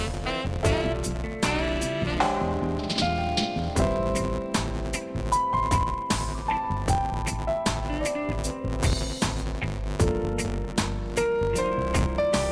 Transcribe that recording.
(no speech)